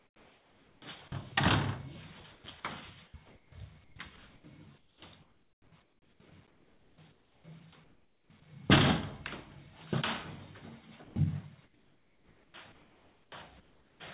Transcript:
(no speech)